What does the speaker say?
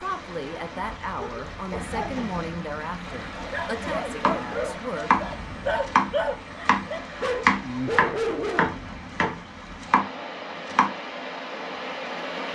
Promptly at that hour, on the second morning thereafter, a taxicab swerved.